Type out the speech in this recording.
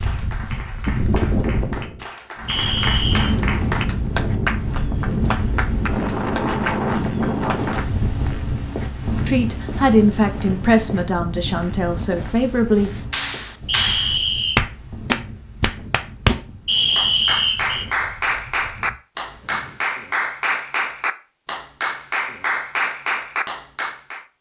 Treat had in fact impressed Madame de Chantelle so favorably